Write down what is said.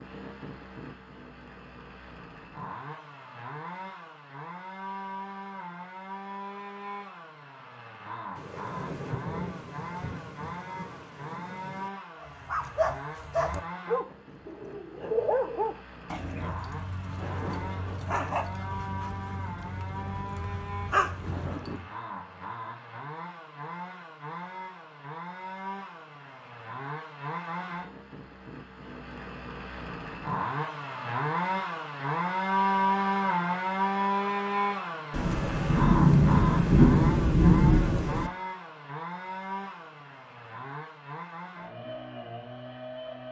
(no speech)